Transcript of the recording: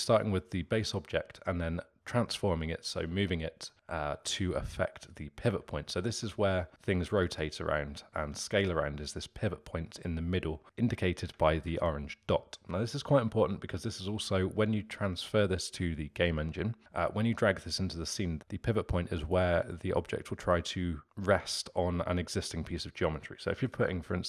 starting with the base object and then transforming it, so moving it to affect the pivot point. So this is where things rotate around, and scale around is this pivot point in the middle, indicated by the orange dot. Now this is quite important because this is also when you transfer this to the game engine, when you drag this into the scene, the pivot point is where the object will try to rest on an existing piece of geometry. So if you're putting, for instance,